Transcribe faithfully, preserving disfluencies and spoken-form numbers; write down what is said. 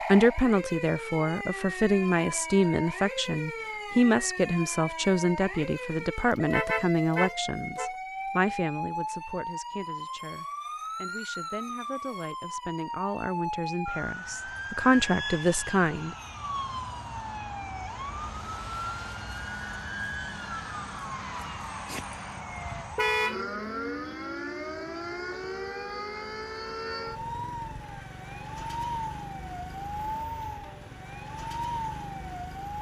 Under penalty, therefore, of forfeiting my esteem and affection, he must get himself chosen deputy for the department at the coming elections. My family would support his candidature, and we should then have the delight of spending all our winters in Paris. A contract of this kind,